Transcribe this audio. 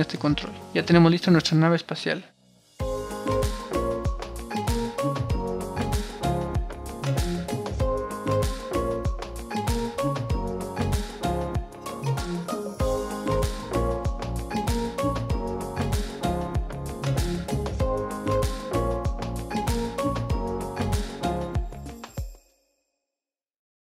este control. Ya tenemos lista nuestra nave espacial.